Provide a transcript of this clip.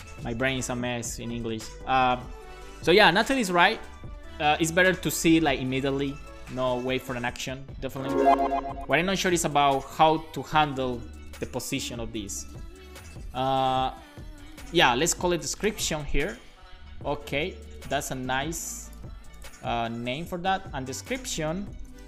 My brain is a mess in English. So yeah, Natalie's right. It's better to see like immediately, no wait for an action, definitely. What I'm not sure is about how to handle the position of this. Yeah, let's call it description here. Okay, that's a nice name for that. And description,